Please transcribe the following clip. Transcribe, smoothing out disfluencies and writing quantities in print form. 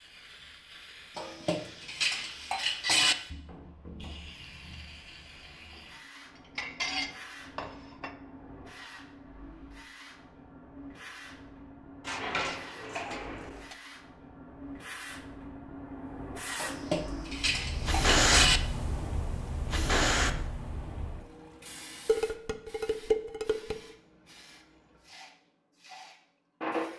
(no speech)